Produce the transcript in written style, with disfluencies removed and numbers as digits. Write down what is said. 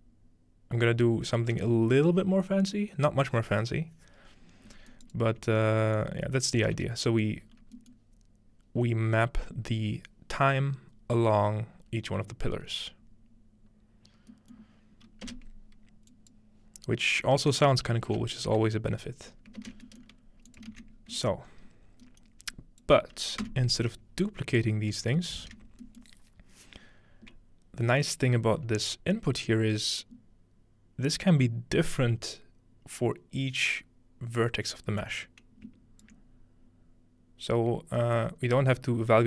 I'm gonna do something a little bit more fancy, not much more fancy, but yeah, that's the idea. So we map the time along each one of the pillars, which also sounds kind of cool, which is always a benefit. So, but instead of duplicating these things, the nice thing about this input here is this can be different for each vertex of the mesh. So we don't have to evaluate